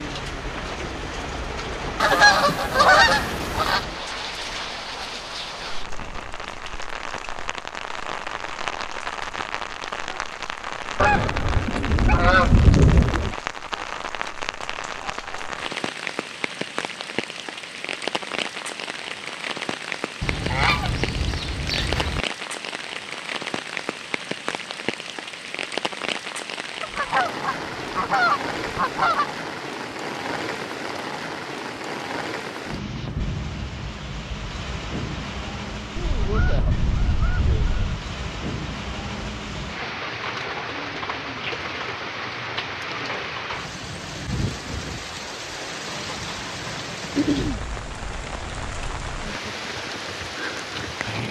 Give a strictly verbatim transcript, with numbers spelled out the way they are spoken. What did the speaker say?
(no speech)